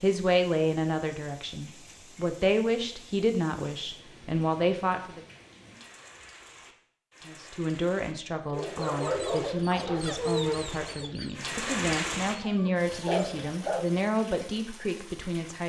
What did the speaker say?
His way lay in another direction. What they wished, he did not wish, and while they fought for the to endure and struggle on, that he might do his own little part for the Union. This advance now came nearer to the Antietam, the narrow but deep creek between its high